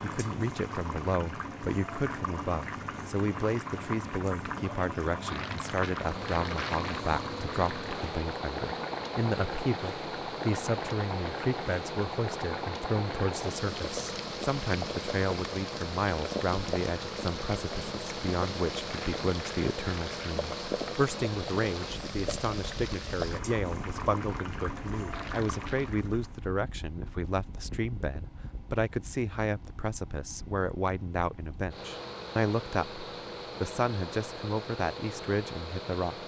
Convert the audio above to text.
You couldn't reach it from below, but you could from above, so we blazed the trees below to keep our direction and started up round the hollow back to drop the bank under. In the upheaval, these subterranean creek beds were hoisted and thrown towards the surface. Sometimes the trail would lead for miles round to the edge of some precipices beyond which could be glimpsed the eternal streams. Bursting with rage, the astonished dignitary at Yale was bundled into a canoe. I was afraid we'd lose the direction if we left the stream bed, but I could see high up the precipice where it widened out in a bench. I looked up. The sun had just come over that east ridge and hit the rock.